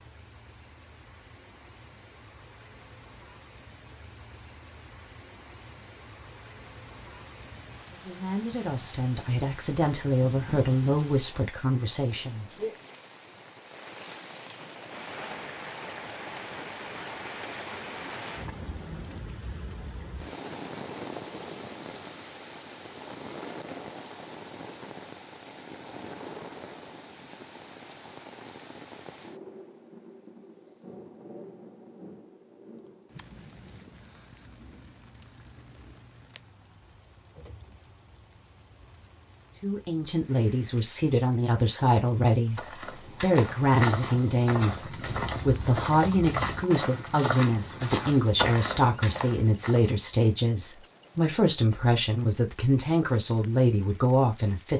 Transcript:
As we landed at Ostend, I had accidentally overheard a low-whispered conversation. Two ancient ladies were seated on the other side already, very grand-looking dames, with the haughty and exclusive ugliness of the English aristocracy in its later stages. My first impression was that the cantankerous old lady would go off in a fit